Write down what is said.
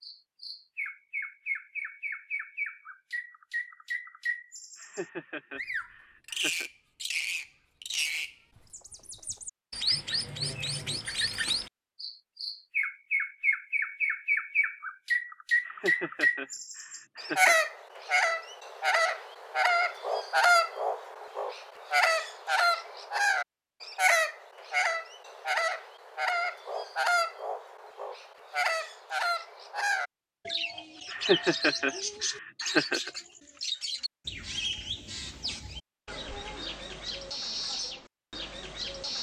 (no speech)